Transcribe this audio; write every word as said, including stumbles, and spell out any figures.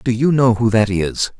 Do you know who that is?